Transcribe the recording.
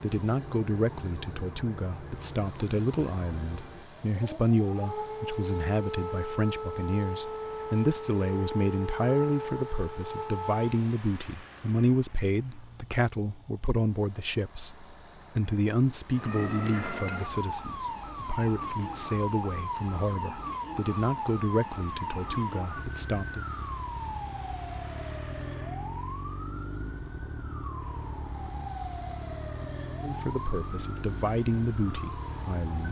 They did not go directly to Tortuga, but stopped at a little island near Hispaniola, which was inhabited by French buccaneers, and this delay was made entirely for the purpose of dividing the booty. The money was paid, the cattle were put on board the ships, and to the unspeakable relief of the citizens, the pirate fleet sailed away from the harbor. They did not go directly to Tortuga, but stopped it. For the purpose of dividing the booty island.